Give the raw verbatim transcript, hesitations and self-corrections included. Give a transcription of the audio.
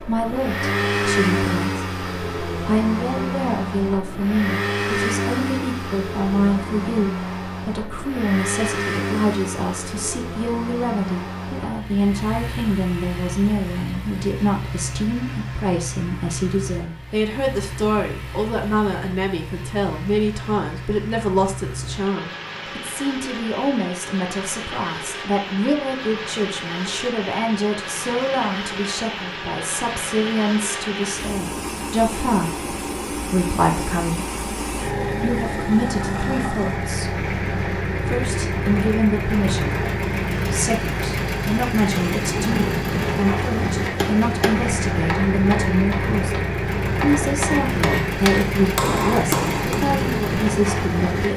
My lord, she replied, I am well aware of your love for me, which is only equalled by mine for you, but a cruel necessity obliges us to seek the only remedy. Throughout the entire kingdom there was no one who did not esteem and praise him as he deserved. They had heard the story, all that Mama and Mammy could tell, many times, but it never lost its charm. It seemed to be almost a matter of surprise that really good churchmen should have endured so long to be shepherded by subservience to the state. Jafar, replied the Caliph, you have committed three faults. First, in giving the permission. Second, in not mentioning its duty. And third, in not investigating the matter more closely. These are several, and if we progress, how your pieces could not be